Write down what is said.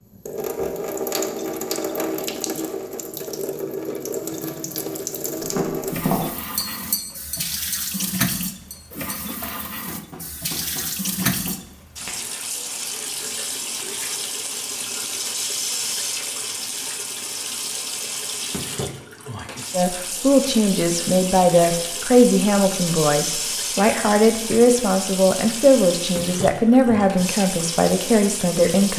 The fool changes made by the crazy Hamilton boys, light-hearted, irresponsible, and frivolous changes that could never have been compassed by the carelessness of their income.